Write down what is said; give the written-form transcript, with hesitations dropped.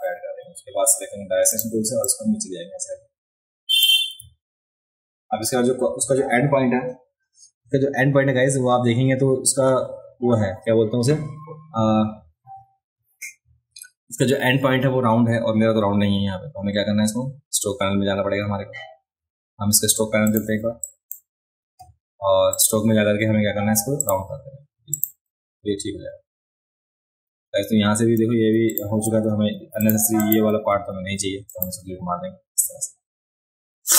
Add कर देंगे। उसके बाद सेलेक्ट डायरेक्शन टूल से और उसको नीचे ले जाएंगे ऐसे। अब इसका जो उसका जो एंड पॉइंट है, इसका जो एंड पॉइंट है गाइस वो आप देखेंगे तो उसका वो है, क्या बोलते हैं उसे, इसका जो एंड पॉइंट है वो राउंड है और मेरा तो राउंड नहीं है यहाँ पे। तो हमें क्या करना है, इसको स्ट्रोक पैनल में जाना पड़ेगा हमारे को। हम इसके स्ट्रोक पैनल चलते हैं एक बार और स्ट्रोक में जा करके हमें क्या करना है, इसको राउंड कर देना, ये ठीक हो जाएगा। तो यहाँ से भी देखो ये भी हो चुका है, तो हमें अननेसेसरी ये वाला पार्ट तो हमें नहीं चाहिए, तो हम इसे डिलीट मार देंगे इस तरह से।